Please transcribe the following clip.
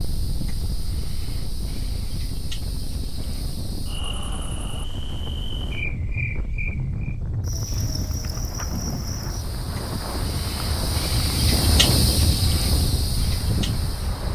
(no speech)